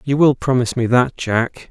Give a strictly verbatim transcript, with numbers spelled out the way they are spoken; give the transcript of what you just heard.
You will promise me that, Jack.